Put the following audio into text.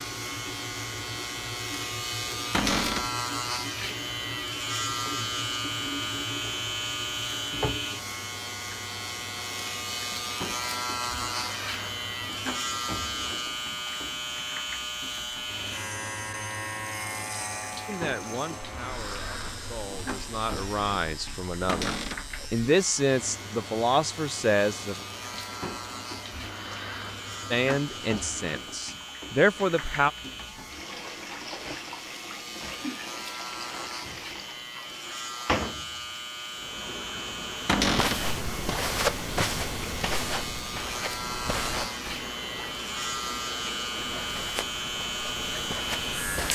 That one power of the soul does not arise from another. In this sense, the philosopher says that stand and sense. Therefore, the power